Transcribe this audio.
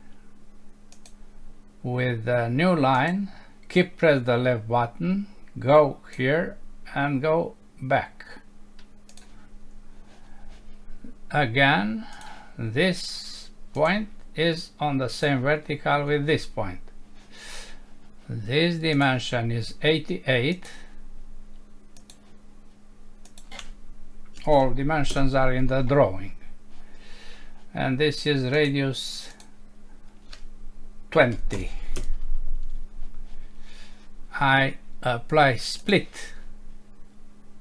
with a new line, press the left button, go here and go back. Again, this point is on the same vertical with this point. This dimension is 88. All dimensions are in the drawing. And this is radius 20. I apply split